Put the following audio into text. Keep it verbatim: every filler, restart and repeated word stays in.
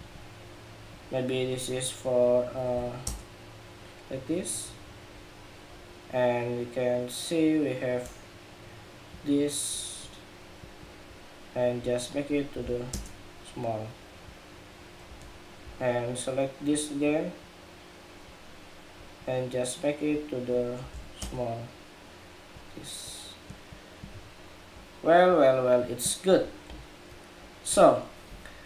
maybe this is for uh, like this, and we can see we have this, and just make it to the small, and select this again and just make it to the small. This. Well, well, well, it's good. So